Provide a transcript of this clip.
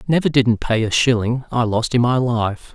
Never didn't pay a shilling I lost in my life.